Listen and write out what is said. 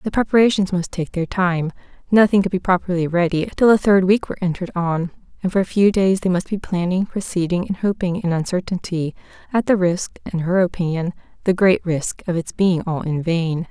The preparations must take their time. Nothing could be properly ready till the 3rd week were entered on, and for a few days they must be planning, proceeding, and hoping in uncertainty, at the risk, in her opinion, the great risk of its being all in vain.